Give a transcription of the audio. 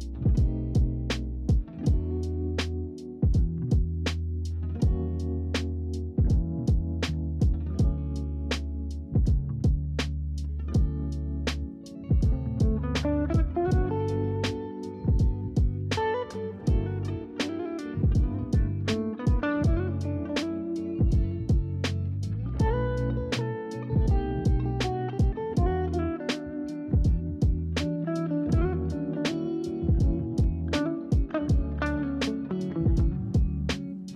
(no speech)